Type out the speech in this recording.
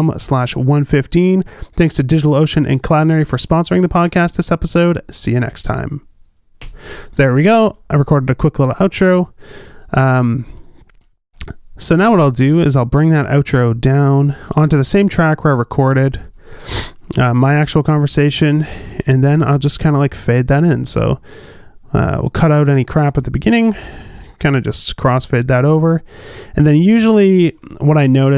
patreon.com/115. Thanks to DigitalOcean and Cloudinary for sponsoring the podcast this episode. See you next time. So there we go. I recorded a quick little outro. So now what I'll do is I'll bring that outro down onto the same track where I recorded my actual conversation, and then I'll just kind of like fade that in. So we'll cut out any crap at the beginning, kind of just crossfade that over. And then usually what I notice